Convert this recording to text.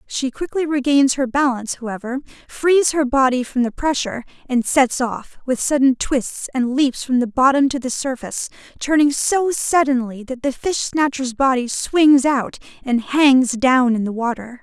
She quickly regains her balance, however, frees her body from the pressure, and sets off, with sudden twists and leaps from the bottom to the surface, turning so suddenly that the fish snatcher's body swings out and hangs down in the water.